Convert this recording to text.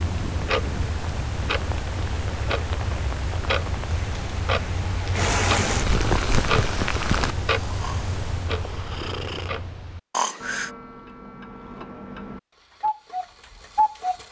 (no speech)